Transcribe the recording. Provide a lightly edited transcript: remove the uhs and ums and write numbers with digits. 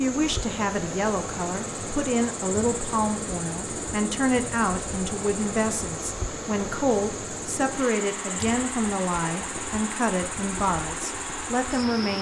If you wish to have it a yellow color, put in a little palm oil and turn it out into wooden vessels. When cold, separate it again from the lye and cut it in bars. Let them remain